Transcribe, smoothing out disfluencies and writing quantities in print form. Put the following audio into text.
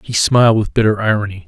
He smiled with bitter irony.